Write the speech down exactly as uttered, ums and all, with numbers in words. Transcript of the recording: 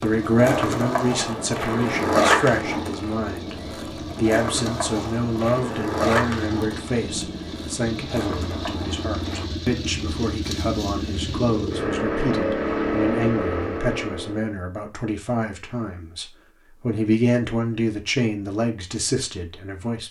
The regret of no recent separation was fresh in his mind. The absence of no loved and well-remembered face sank heavily into his heart. The pitch before he could huddle on his clothes was repeated in an angry, impetuous manner about twenty-five times. When he began to undo the chain, the legs desisted, and a voice